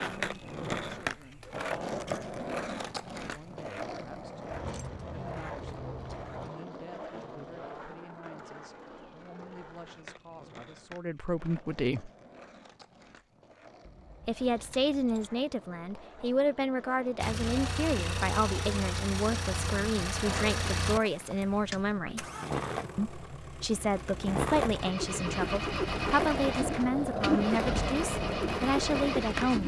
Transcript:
Caused by the sordid propinquity. If he had stayed in his native land, he would have been regarded as an inferior by all the ignorant and worthless Marines who drank the glorious and immortal memory. She said, looking slightly anxious and troubled. Papa laid his commands upon me never to do so, but I shall leave it at home.